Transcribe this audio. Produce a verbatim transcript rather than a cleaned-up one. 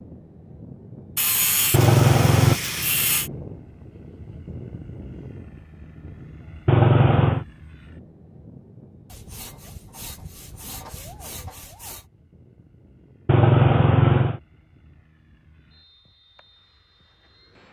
(no speech)